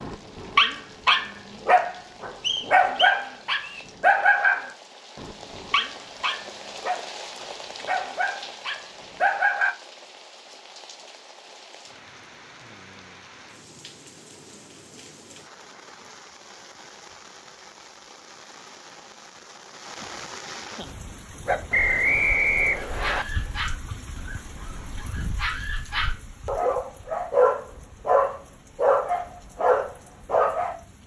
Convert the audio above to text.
(no speech)